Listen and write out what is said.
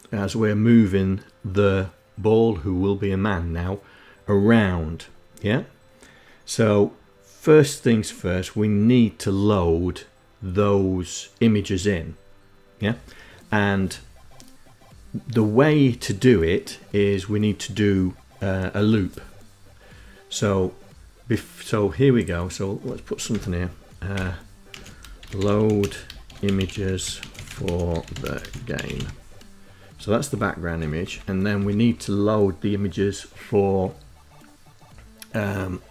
as we're moving the ball, who will be a man now, around. Yeah, so first things first, we need to load those images in. Yeah, and the way to do it is we need to do a loop. So here we go. So let's put something here. Load images for the game. So that's the background image, and then we need to load the images for